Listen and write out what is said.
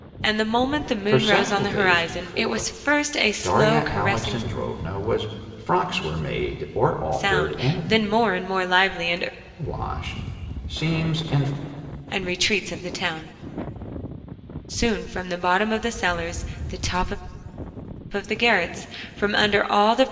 And the moment the moon rose on the horizon, it was first a slow, caressing frocks were made or altered sound, then more and more lively and wash, seams and retreats of the town. Soon from the bottom of the cellars, the top of the garrets, from under all the